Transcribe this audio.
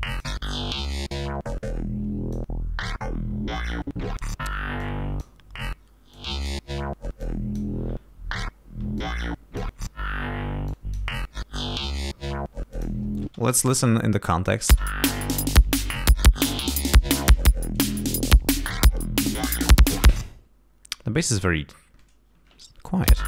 Let's listen in the context. The bass is very quiet.